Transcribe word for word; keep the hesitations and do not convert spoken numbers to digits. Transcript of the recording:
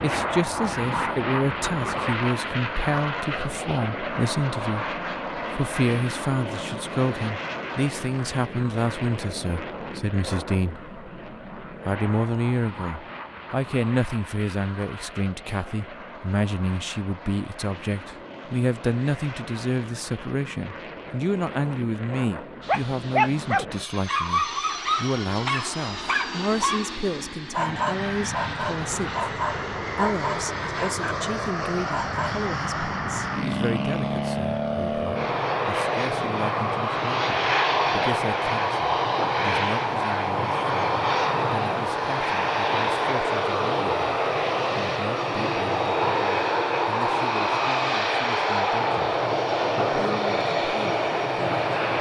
It's just as if it were a task he was compelled to perform, this interview, for fear his father should scold him. "These things happened last winter, sir," said Missus Dean. "Hardly more than a year ago." "I care nothing for his anger," exclaimed Cathy, imagining she would be its object. "We have done nothing to deserve this separation. And you are not angry with me. You have no reason to dislike me. You allow yourself." Morrison's pills contain aloes and colocynth. Aloes is also the chief ingredient in Holloway's pills. "He's very delicate, sir," I replied. "I scarcely like him to explain it. But this I can say. It is not his anger as father, and it was Cathy who was fortunate to know him. He would not be blamed at all, unless she were extremely and seriously indulgent.